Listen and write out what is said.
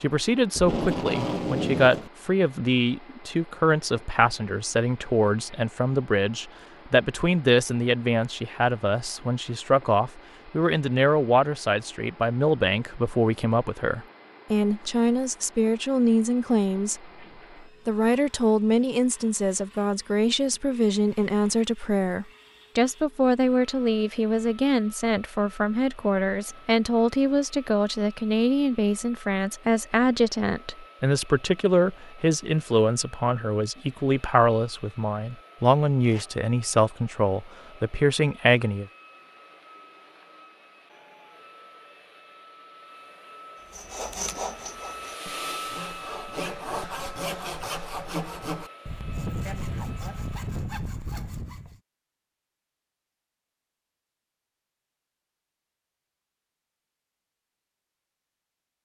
She proceeded so quickly when she got free of the 2 currents of passengers setting towards and from the bridge, that between this and the advance she had of us when she struck off, we were in the narrow waterside street by Millbank before we came up with her. And China's spiritual needs and claims. The writer told many instances of God's gracious provision in answer to prayer. Just before they were to leave, he was again sent for from headquarters and told he was to go to the Canadian base in France as adjutant. In this particular, his influence upon her was equally powerless with mine. Long unused to any self-control, the piercing agony of